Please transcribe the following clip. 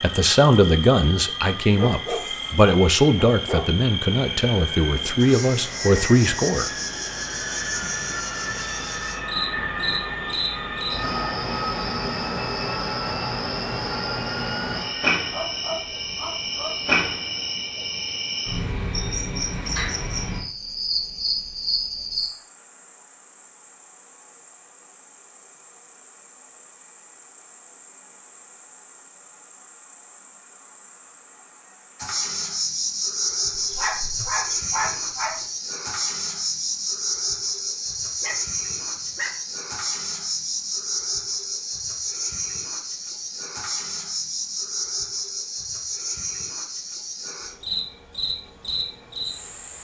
At the sound of the guns, I came up, but it was so dark that the men could not tell if there were 3 of us or 80.